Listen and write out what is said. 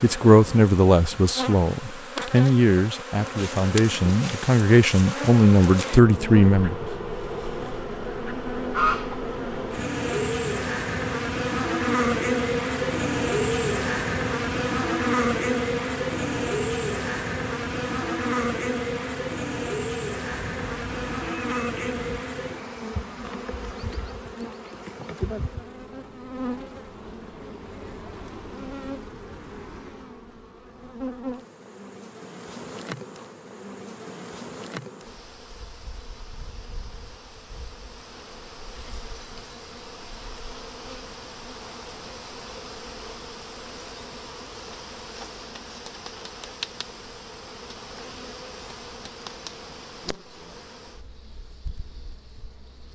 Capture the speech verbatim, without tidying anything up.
Its growth, nevertheless, was slow. Ten years after the foundation, the congregation only numbered thirty-three members.